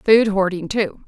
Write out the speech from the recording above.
food hoarding too.